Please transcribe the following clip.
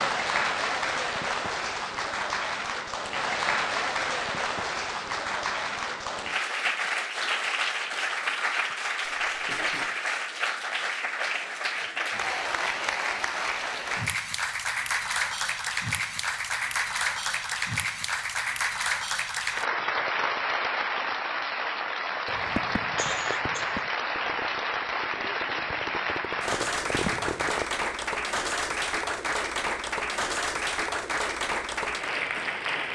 (no speech)